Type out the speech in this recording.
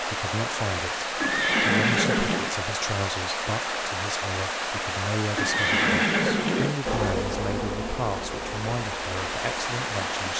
he could not find it. The men saw pockets of his trousers, but, to his horror, he could nowhere discover the box. Only the man was made of the parts which reminded her of the excellent luncheon